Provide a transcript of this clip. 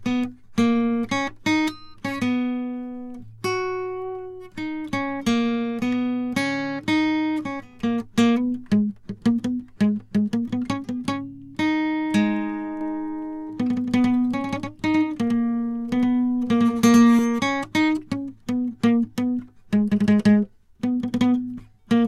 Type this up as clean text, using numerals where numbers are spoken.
(no speech)